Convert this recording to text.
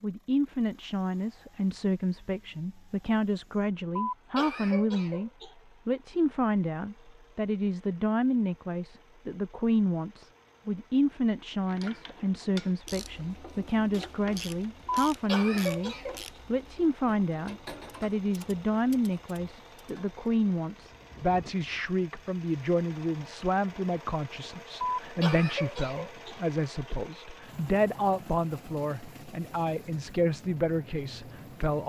With infinite shyness and circumspection, the Countess gradually, half unwillingly, lets him find out that it is the diamond necklace that the Queen wants. With infinite shyness and circumspection, the Countess gradually, half unwillingly, lets him find out that it is the diamond necklace that the Queen wants. Batsy's shriek from the adjoining room swam through my consciousness, and then she fell, as I supposed, dead upon the floor, and I, in scarcely better case, fell